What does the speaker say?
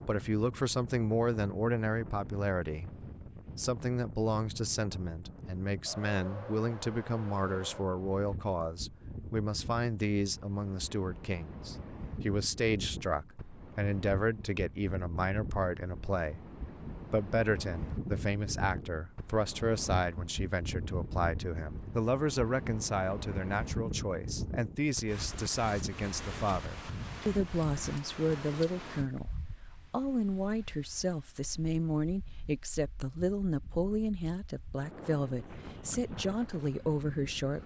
But if you look for something more than ordinary popularity, something that belongs to sentiment and makes men willing to become martyrs for a royal cause, we must find these among the Stuart kings. He was stage-struck, and endeavored to get even a minor part in a play. But Betterton, the famous actor, thrust her aside when she ventured to apply to him. The lovers are reconciled to their natural choice, and Theseus decides against the father. To the blossoms rode the Little Colonel, all in white herself this May morning, except the little Napoleon hat of black velvet, set jauntily over her short